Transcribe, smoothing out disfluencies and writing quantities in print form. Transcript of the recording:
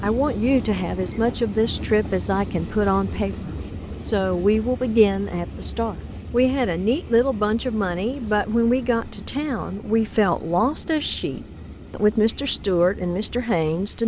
I want you to have as much of this trip as I can put on paper, so we will begin at the start. We had a neat little bunch of money, but when we got to town we felt lost as sheep, with Mr. Stewart and Mr. Haynes to